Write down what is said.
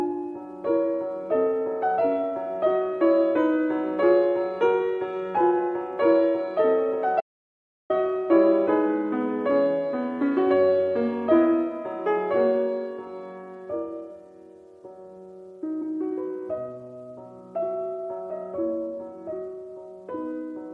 (no speech)